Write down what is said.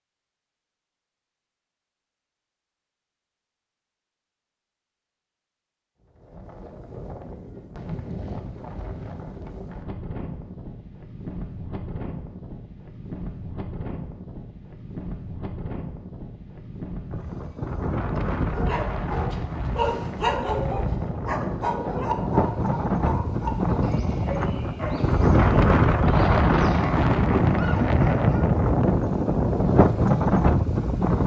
(no speech)